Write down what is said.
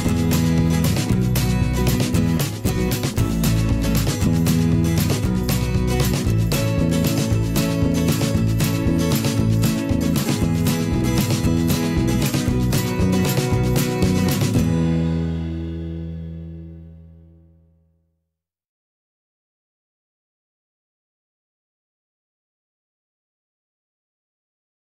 (no speech)